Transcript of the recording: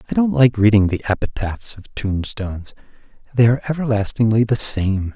I don't like reading the epitaphs of tombstones. They are everlastingly the same.